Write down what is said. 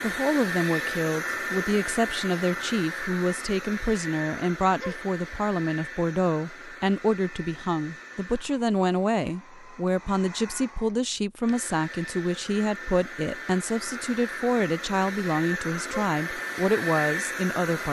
The whole of them were killed, with the exception of their chief, who was taken prisoner and brought before the Parliament of Bordeaux and ordered to be hung. The butcher then went away, whereupon the gypsy pulled the sheep from a sack into which he had put it and substituted for it a child belonging to his tribe, what it was in other parts.